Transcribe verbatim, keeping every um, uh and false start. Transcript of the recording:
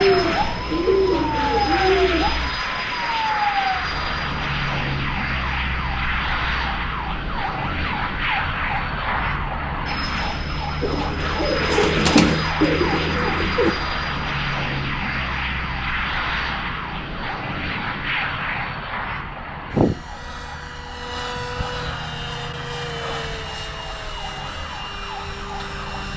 (no speech)